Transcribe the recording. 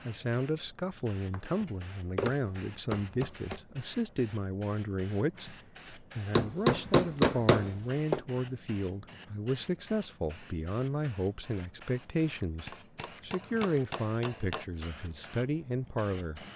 A sound of scuffling and tumbling on the ground at some distance assisted my wandering wits, and I rushed out of the barn and ran toward the field. I was successful beyond my hopes and expectations, securing fine pictures of his study and parlor.